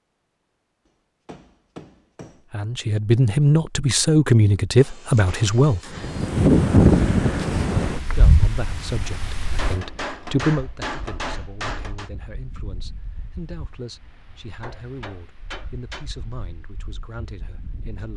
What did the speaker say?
And she had bidden him not to be so communicative about his wealth. Dumb on that subject, and to promote the happiness of all who came within her influence, and doubtless she had her reward in the peace of mind which was granted her in her